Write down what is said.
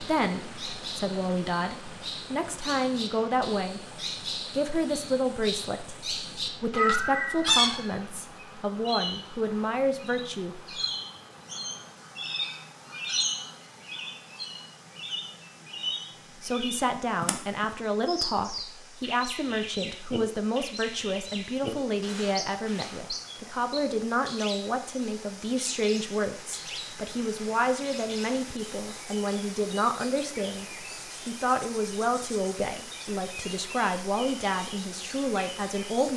"Then," said Wali Dad, "next time you go that way, give her this little bracelet, with the respectful compliments of one who admires virtue." So he sat down, and after a little talk, he asked the merchant who was the most virtuous and beautiful lady he had ever met with. The cobbler did not know what to make of these strange words, but he was wiser than many people, and when he did not understand, he thought it was well to obey, like to describe Wali Dad in his true light as an old